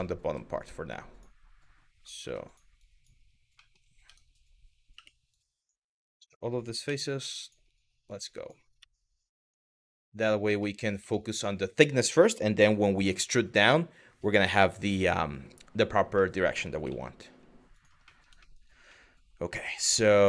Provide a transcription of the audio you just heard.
on the bottom part for now. So all of these faces, let's go. That way we can focus on the thickness first, and then when we extrude down, we're gonna have the proper direction that we want. Okay, so